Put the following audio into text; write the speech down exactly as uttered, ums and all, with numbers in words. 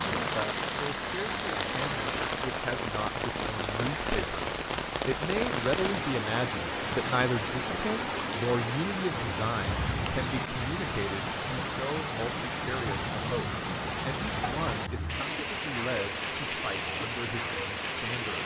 Okay. So a scarcely canvas which has not become newspaper. It may readily be imagined that neither discipline nor unity of design can be communicated to so multifarious a host, and each one is constantly led to fight under his own standard.